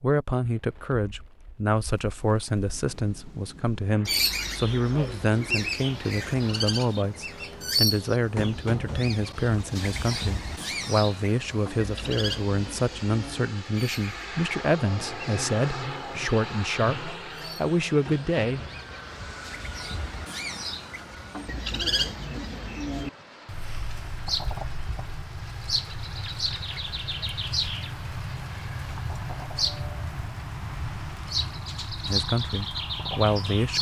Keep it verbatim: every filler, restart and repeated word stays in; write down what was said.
Whereupon he took courage, now such a force and assistance was come to him. So he removed thence and came to the king of the Moabites, and desired him to entertain his parents in his country. While the issue of his affairs were in such an uncertain condition, Mister Evans has said, short and sharp, "I wish you a good day." His country, while the issue